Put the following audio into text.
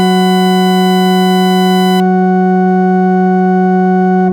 (no speech)